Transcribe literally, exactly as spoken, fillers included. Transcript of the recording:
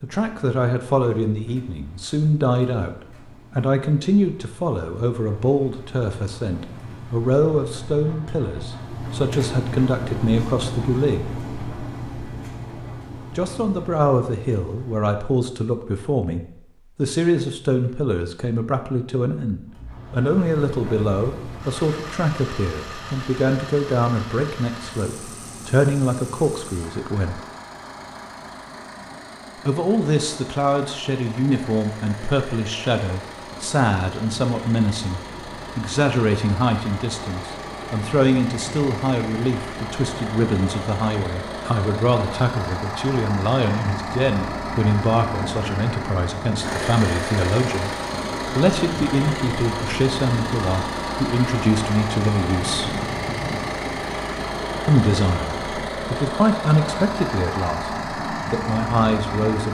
The track that I had followed in the evening soon died out, and I continued to follow over a bald turf ascent a row of stone pillars, such as had conducted me across the Goulet. Just on the brow of the hill, where I paused to look before me, the series of stone pillars came abruptly to an end, and only a little below, a sort of track appeared and began to go down a breakneck slope, turning like a corkscrew as it went. Over all this the clouds shed a uniform and purplish shadow, sad and somewhat menacing, exaggerating height and distance, and throwing into still higher relief the twisted ribbons of the highway. I would rather tackle the Gaetulian lion in his den than embark on such an enterprise against the family theologian. Let it be innkeeper of Chez Saint-Nicolas who introduced me to their use. Undesired, it was quite unexpectedly at last that my eyes rose